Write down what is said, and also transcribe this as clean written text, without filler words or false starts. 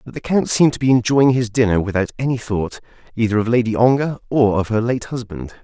that the Count seemed to be enjoying his dinner without any thought either of Lady Ongar or of her late husband.